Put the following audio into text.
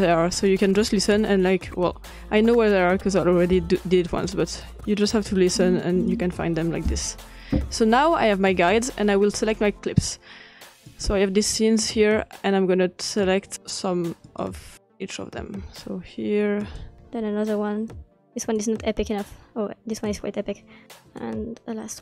they are, so you can just listen and like, well, I know where they are because I already did it once, but you just have to listen and you can find them like this. So now I have my guides and I will select my clips. So I have these scenes here and I'm gonna select some of each of them. So here. Then another one. This one is not epic enough. Oh, this one is quite epic. And the last